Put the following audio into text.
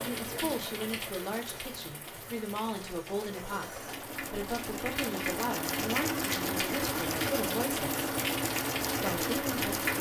When it was full, she went into a large kitchen, threw them all into a golden pot. But above the bubbling of the water, the lion was whispering in little voices. Then twinkling